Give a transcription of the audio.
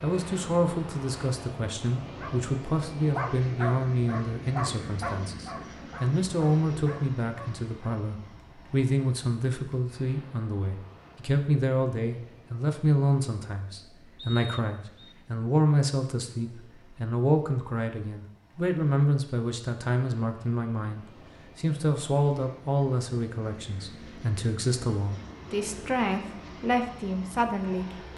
I was too sorrowful to discuss the question, which would possibly have been beyond me under any circumstances, and Mr. Ulmer took me back into the parlour, breathing with some difficulty on the way. He kept me there all day, and left me alone sometimes, and I cried, and wore myself to sleep, and awoke and cried again. Great remembrance by which that time is marked in my mind seems to have swallowed up all lesser recollections, and to exist alone. This strength left him suddenly,